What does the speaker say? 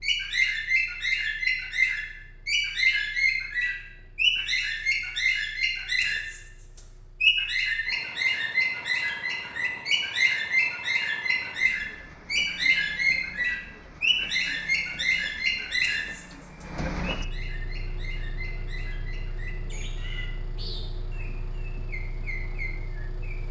(no speech)